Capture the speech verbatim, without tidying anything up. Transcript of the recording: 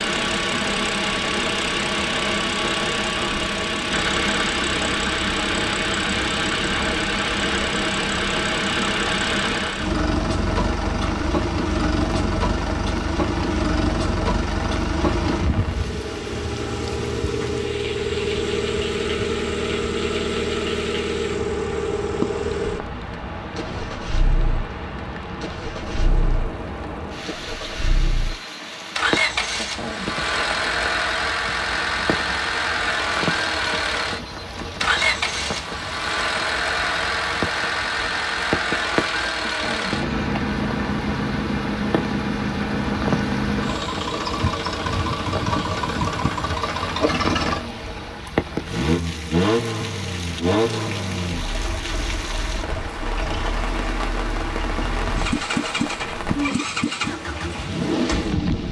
(no speech)